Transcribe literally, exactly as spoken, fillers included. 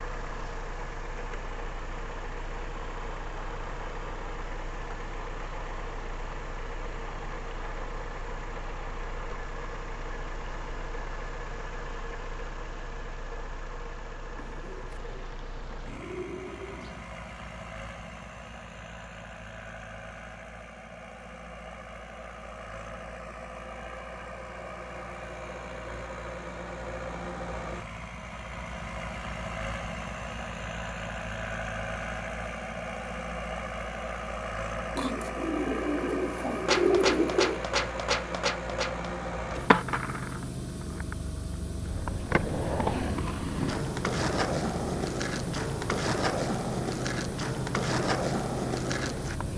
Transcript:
(no speech)